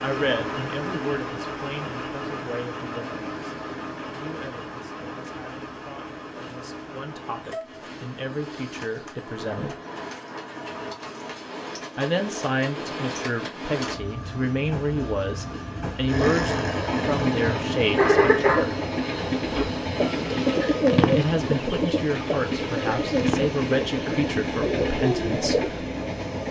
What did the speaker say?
I read, and every word of his plain, impressive way of delivering this. Few evidence of his having thought of this one topic in every feature it presented. I then signed to Mr. Peggotty to remain where he was, and emerged from their shade to speak to her. It has been put into your hearts, perhaps, to save a wretched creature from repentance.